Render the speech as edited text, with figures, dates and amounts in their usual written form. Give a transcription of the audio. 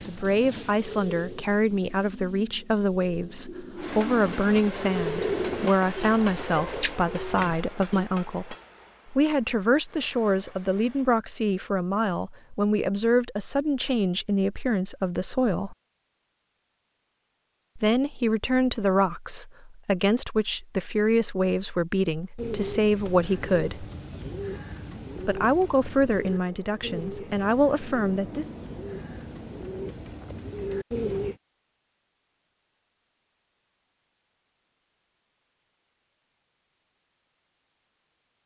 The brave Icelander carried me out of the reach of the waves, over a burning sand, where I found myself by the side of my uncle. We had traversed the shores of the Liedenbrock Sea for a mile when we observed a sudden change in the appearance of the soil. Then he returned to the rocks, against which the furious waves were beating, to save what he could. But I will go further in my deductions, and I will affirm that this